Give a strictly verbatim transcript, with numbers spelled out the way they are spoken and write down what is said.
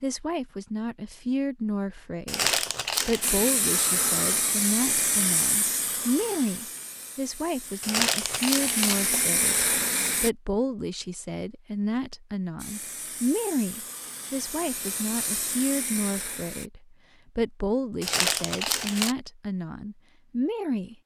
His wife was not afeard nor afraid, but boldly she said, and not a man, Mary! His wife was not afeard nor afraid, but boldly she said, and that anon, Mary! His wife was not afeard nor afraid, but boldly she said, and that anon, Mary!